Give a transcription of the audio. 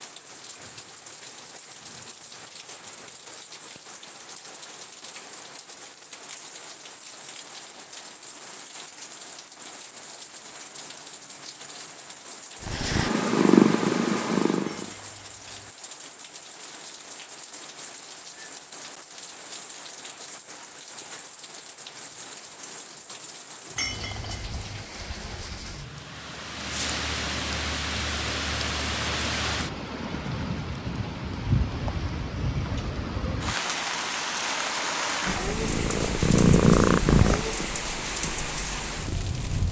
(no speech)